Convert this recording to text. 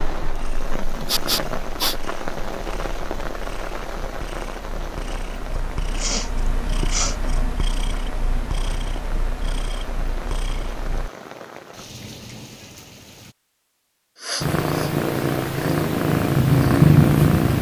(no speech)